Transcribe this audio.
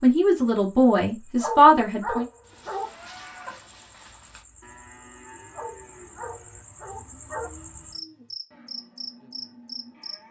When he was a little boy, his father had pointed